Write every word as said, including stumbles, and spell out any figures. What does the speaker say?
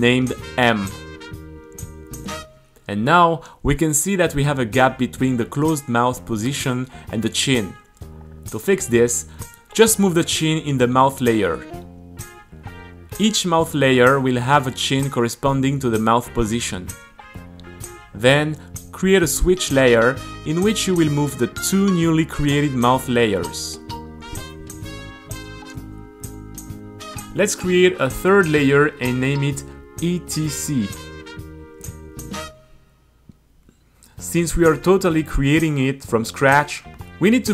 named M. And now we can see that we have a gap between the closed mouth position and the chin. To fix this, just move the chin in the mouth layer. Each mouth layer will have a chin corresponding to the mouth position. Then create a switch layer in which you will move the two newly created mouth layers. Let's create a third layer and name it E T C. Since we are totally creating it from scratch, we need to